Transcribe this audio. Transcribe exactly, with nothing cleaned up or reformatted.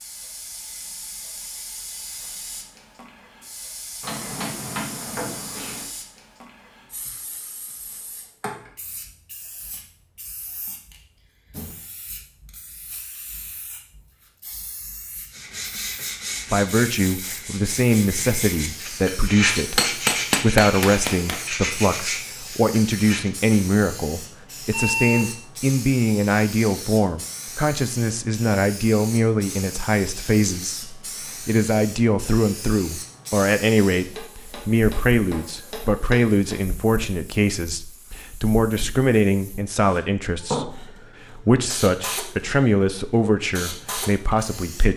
by virtue of the same necessity that produced it, without arresting the flux or introducing any miracle. It sustains in being an ideal form. Consciousness is not ideal merely in its highest phases. It is ideal through and through, or at any rate, mere preludes, but preludes in fortunate cases, to more discriminating and solid interests, which such a tremulous overture may possibly pitch